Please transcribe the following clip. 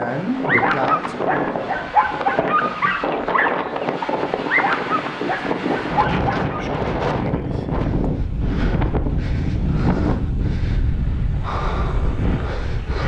And the clouds.